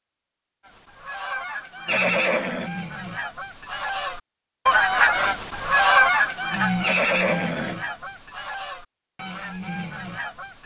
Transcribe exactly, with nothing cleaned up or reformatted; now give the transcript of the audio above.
(no speech)